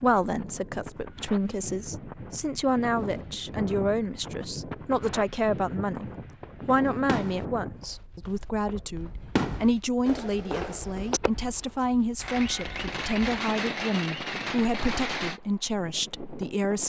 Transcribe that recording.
"Well, then," said Cuthbert between kisses, "since you are now rich, and your own mistress, not that I care about the money, why not marry me at once?" With gratitude, and he joined Lady Eversleigh in testifying his friendship for the tender hearted woman who had protected and cherished the heiress